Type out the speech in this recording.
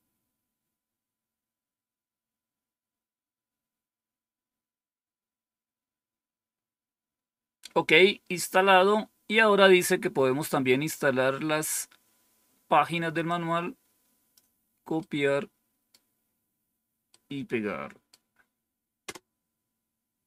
Ok, instalado. Y ahora dice que podemos también instalar las páginas del manual. Copiar y pegar.